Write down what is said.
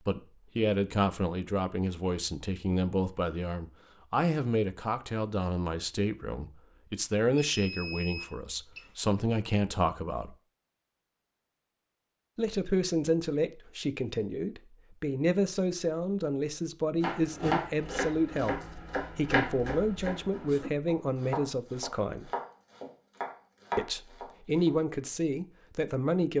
But he added confidently, dropping his voice and taking them both by the arm, I have made a cocktail down in my stateroom. It's there in the shaker waiting for us. Something I can't talk about. Let a person's intellect, she continued, be never so sound unless his body is in absolute health. He can form no judgment worth having on matters of this kind. Yet, anyone could see that the money given